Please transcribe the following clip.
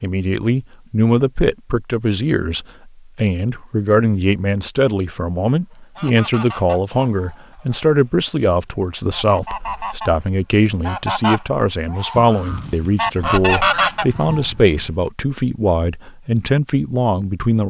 Immediately, Numa the Pit pricked up his ears, and, regarding the ape-man steadily for a moment, he answered the call of hunger and started briskly off towards the south, stopping occasionally to see if Tarzan was following. They reached their goal. They found a space about 2 feet wide and 10 feet long between the